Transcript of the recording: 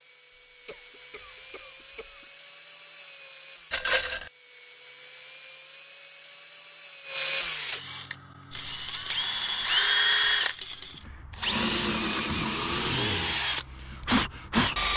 (no speech)